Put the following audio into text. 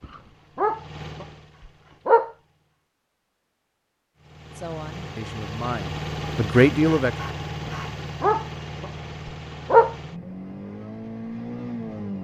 So on. Of mind. A great deal of